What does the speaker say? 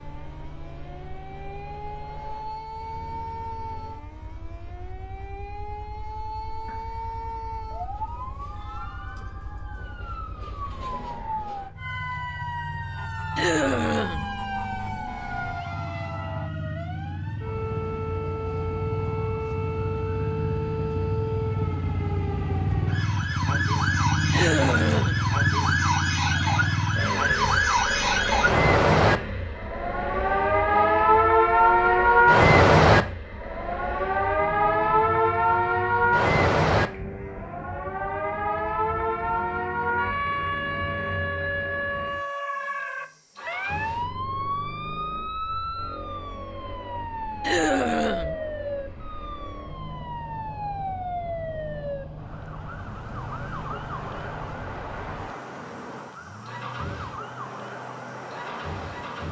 (no speech)